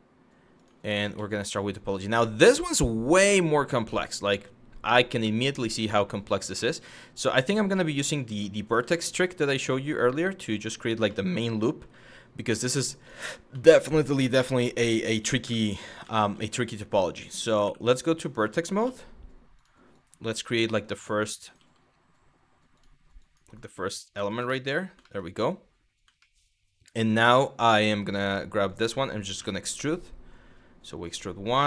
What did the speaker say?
And we're going to start with topology. Now, this one's way more complex. Like, I can immediately see how complex this is. So I think I'm going to be using the vertex trick that I showed you earlier to just create like the main loop, because this is definitely a tricky topology. So let's go to vertex mode. Let's create like the first element right there. There we go. And now I am going to grab this one and I'm just going to extrude. So we extrude 1.